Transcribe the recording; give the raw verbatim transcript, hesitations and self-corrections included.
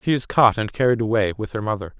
He is caught and carried away with their mother.